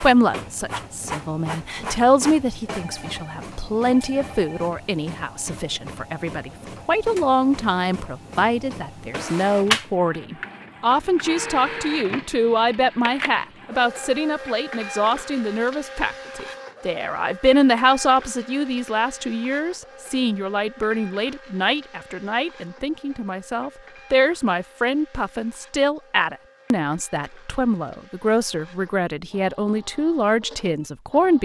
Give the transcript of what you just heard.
Wemla, such a civil man, tells me that he thinks we shall have plenty of food, or anyhow sufficient for everybody for quite a long time, provided that there's no hoarding. Often she's talked to you, too, I bet my hat, about sitting up late and exhausting the nervous faculty. There, I've been in the house opposite you these last 2 years, seeing your light burning late night after night, and thinking to myself, there's my friend Puffin still at it. Announced that Twemlow, the grocer, regretted he had only 2 large tins of corned beef